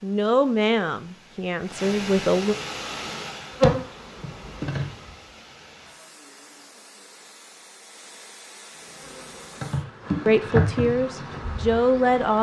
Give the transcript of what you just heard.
"No, ma'am," he answered with a look. Grateful tears, Joe led off